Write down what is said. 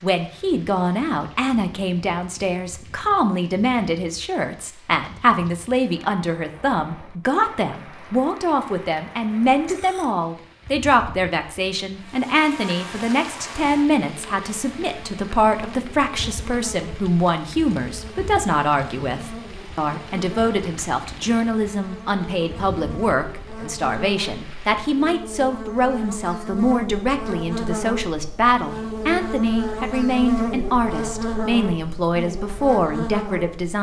When he'd gone out, Anna came downstairs, calmly demanded his shirts, and, having the slavey under her thumb, got them, walked off with them, and mended them all. They dropped their vexation, and Anthony for the next 10 minutes had to submit to the part of the fractious person whom one humors but does not argue with, and devoted himself to journalism, unpaid public work, and starvation, that he might so throw himself the more directly into the socialist battle. Anthony had remained an artist, mainly employed as before in decorative design.